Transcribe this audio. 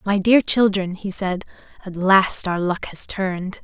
"My dear children," he said, "at last our luck has turned.